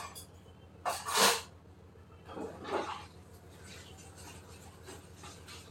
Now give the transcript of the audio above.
(no speech)